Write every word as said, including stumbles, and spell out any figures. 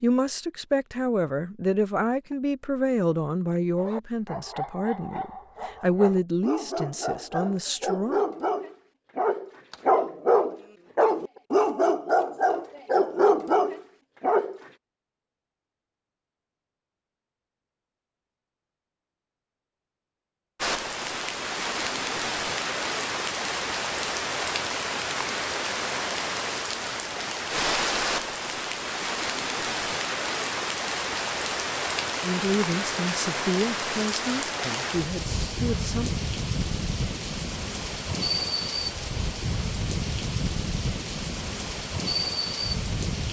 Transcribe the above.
You must expect, however, that if I can be prevailed on by your repentance to pardon you, I will at least insist on the strong. And leavings from Sophia, President, and he had secured something.